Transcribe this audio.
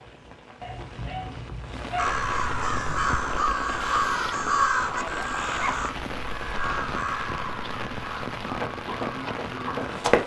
(no speech)